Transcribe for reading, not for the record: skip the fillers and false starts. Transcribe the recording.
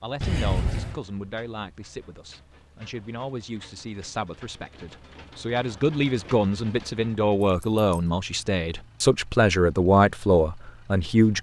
I let him know that his cousin would very likely sit with us, and she had been always used to see the Sabbath respected. So he had as good leave his guns and bits of indoor work alone while she stayed. Such pleasure at the white floor and huge